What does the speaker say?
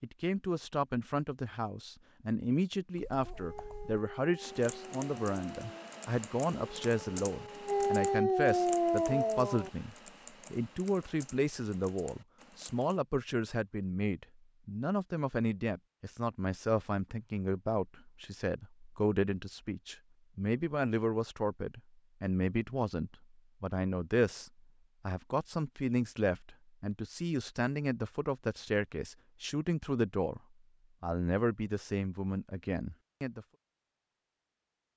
It came to a stop in front of the house, and immediately after there were hurried steps on the veranda. I had gone upstairs alone, and I confess the thing puzzled me. In 2 or 3 places in the wall, small apertures had been made, none of them of any depth. "It's not myself I'm thinking about," she said, goaded into speech. "Maybe my liver was torpid, and maybe it wasn't. But I know this. I have got some feelings left, and to see you standing at the foot of that staircase, shooting through the door, I'll never be the same woman again."